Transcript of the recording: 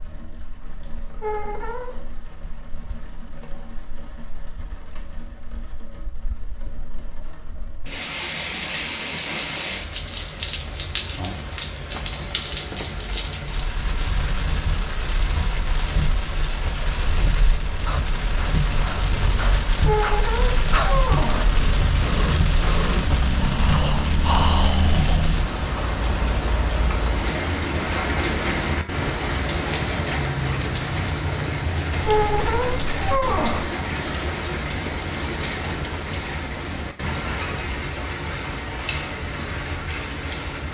(no speech)